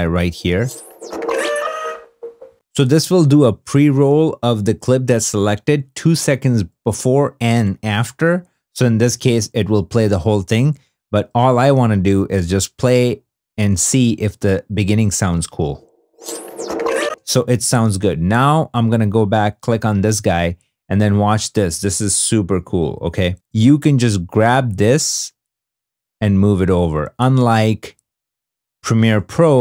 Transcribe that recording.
right here. So this will do a pre-roll of the clip that's selected 2 seconds before and after. So in this case, it will play the whole thing. But all I want to do is just play and see if the beginning sounds cool. So it sounds good. Now I'm going to go back, click on this guy, and then watch this. This is super cool, okay? You can just grab this and move it over. Unlike Premiere Pro,